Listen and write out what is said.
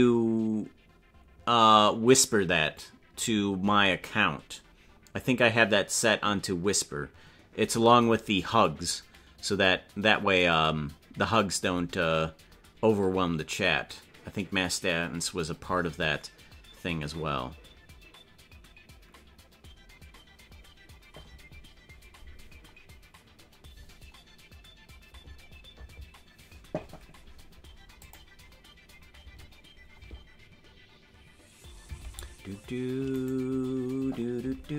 whisper that to my account. I think I have that set onto whisper. It's along with the hugs, so that way the hugs don't overwhelm the chat. I think Mass Dance was a part of that thing as well. Do do do do do.